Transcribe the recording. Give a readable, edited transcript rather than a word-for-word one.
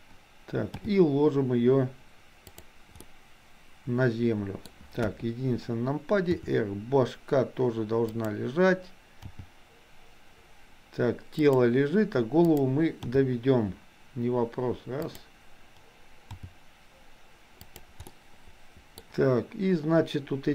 Так, и уложим ее на землю. Так, единица на нампаде R. Башка тоже должна лежать. Так, тело лежит, а голову мы доведем. Не вопрос. Раз. Так, и значит, вот